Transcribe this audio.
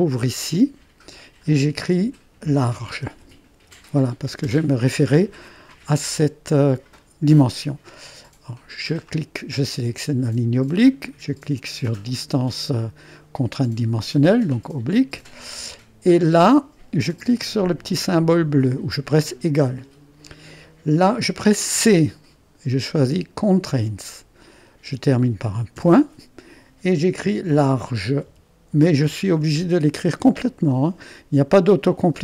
J'ouvre ici et j'écris large. Voilà, parce que je vais me référer à cette dimension. Alors, je clique, je sélectionne la ligne oblique, je clique sur distance contrainte dimensionnelle, donc oblique, et là, je clique sur le petit symbole bleu, où je presse égal. Là, je presse C, et je choisis Constraints. Je termine par un point, et j'écris large. Mais je suis obligé de l'écrire complètement, hein. Il n'y a pas d'autocomplétion.